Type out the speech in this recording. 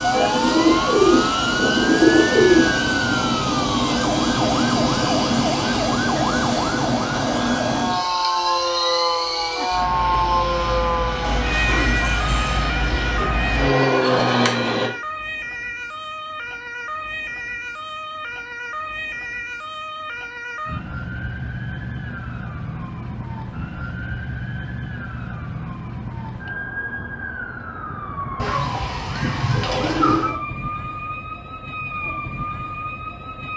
(no speech)